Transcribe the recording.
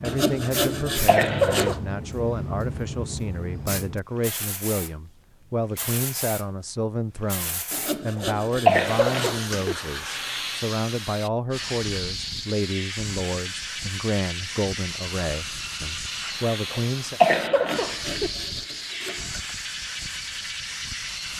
Everything had been prepared in the way of natural and artificial scenery by the decoration of William, while the Queen sat on a sylvan throne, embowered in vines and roses, surrounded by all her courtiers, ladies and lords, in grand golden array. While the Queen sat...